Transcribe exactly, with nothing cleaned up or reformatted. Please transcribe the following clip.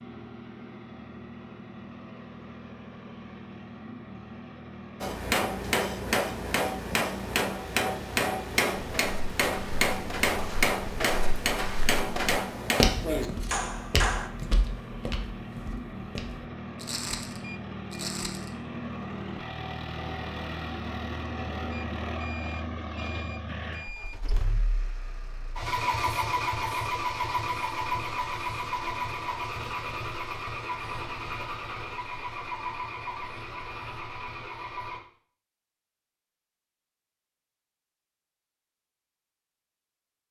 (no speech)